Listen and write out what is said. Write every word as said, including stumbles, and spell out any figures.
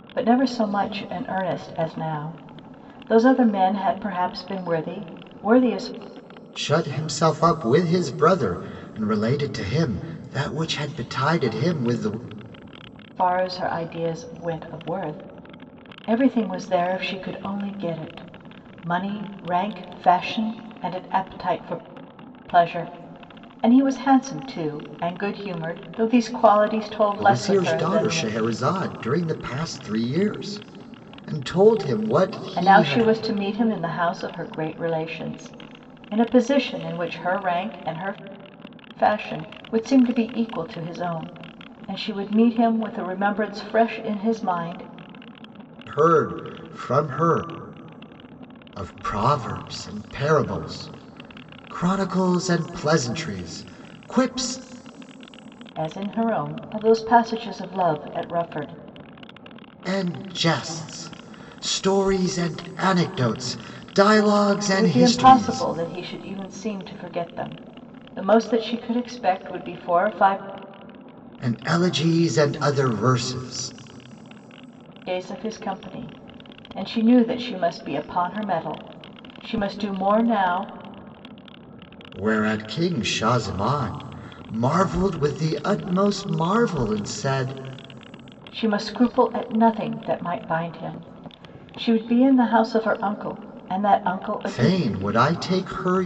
but never so much in earnest as now. Those other men had perhaps been worthy, worthy as... shut himself up with his brother, and related to him that which had betided him with the... As far as her ideas went of worth, everything was there if she could only get it. Money, rank, fashion, and an appetite for pleasure. And he was handsome, too, and good-humored, though these qualities told the less of her than... The daughter Scheherazade during the past three years, and told him what he And now had... she was to meet him in the house of her great relations, in a position in which her rank and her fashion would seem to be equal to his own, and she would meet him with a remembrance fresh in his mind. Heard from her of proverbs and parables, chronicles and pleasantries, quips, as in her own, of those passages of love at Rufford, and jests, stories and anecdotes, dialogues and histories. It would be impossible that he should even seem to forget them. The most that she could expect would be four or five and elegies and other verses. Days of his company, and she knew that she must be upon her mettle. She must do more now. Whereat King Shah-Zaman marveled with the utmost marvel and said, she must scruple at nothing that might bind him. She would be in the house of her uncle, and that uncle... Fain would I take her